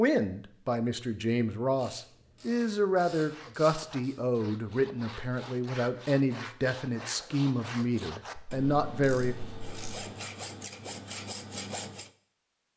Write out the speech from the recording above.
Wind by Mr. James Ross is a rather gusty ode written apparently without any definite scheme of meter and not very